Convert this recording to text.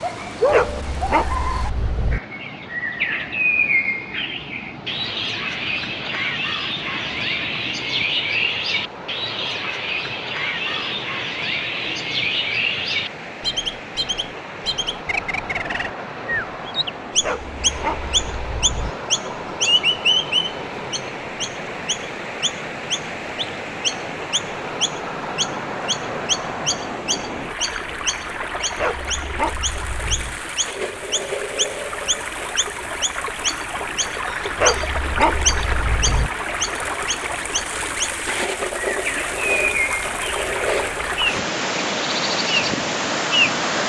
(no speech)